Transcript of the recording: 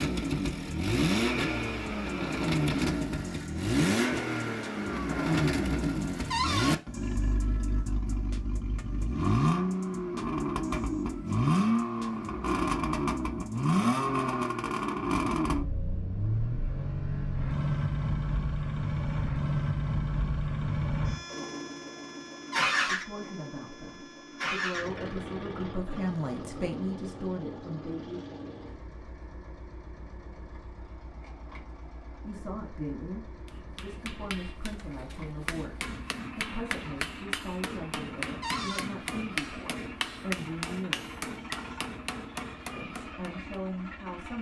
The glow of this little group of hamlights, faintly distorted from daybreak. You saw it, didn't you? Just before Miss Prince and I came aboard. And presently, we saw something in it we had not seen before, and we knew. I'm showing how some